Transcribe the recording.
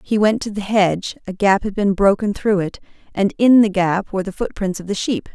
He went to the hedge, a gap had been broken through it, and in the gap were the footprints of the sheep,